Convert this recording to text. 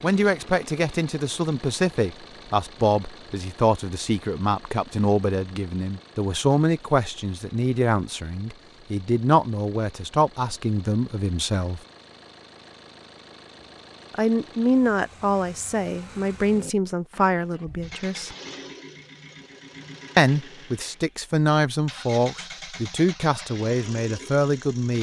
"When do you expect to get into the Southern Pacific?" asked Bob as he thought of the secret map Captain Obed had given him. There were so many questions that needed answering, he did not know where to stop asking them of himself. "I mean not all I say. My brain seems on fire, little Beatrice." Then, with sticks for knives and forks, the two castaways made a fairly good meal.